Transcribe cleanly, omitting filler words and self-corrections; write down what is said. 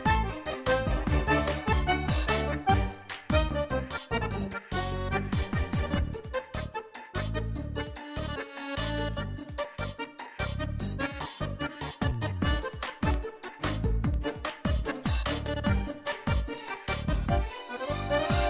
(no speech)